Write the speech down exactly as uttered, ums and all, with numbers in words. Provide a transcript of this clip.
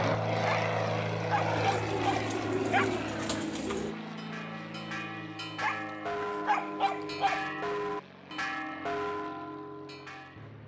(no speech)